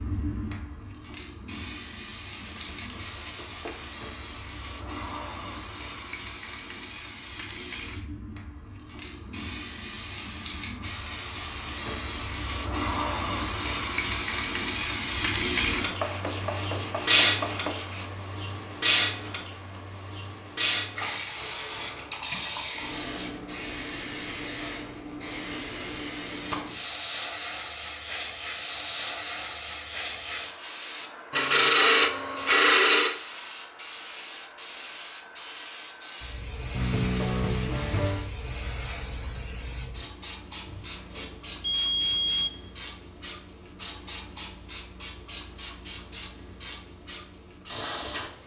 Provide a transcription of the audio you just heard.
(no speech)